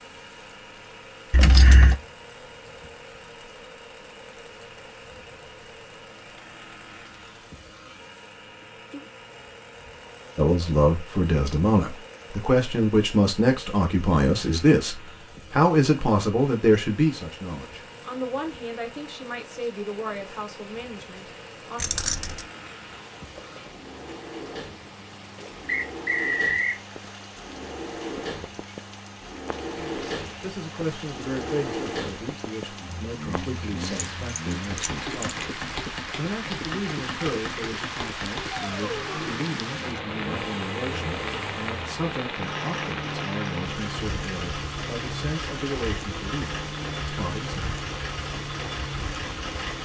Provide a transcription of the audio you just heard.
Othello's love for Desdemona. The question which must next occupy us is this: how is it possible that there should be such knowledge? On the one hand, I think she might save you the worry of household management. This is a question of the very greatest difficulty, which no completely satisfactory answer is possible. When after the reason occurs, there is a context in which the reason is made up in relation, and that the subject can operates our emotion in certain ways by the sense of the relation to reason. It's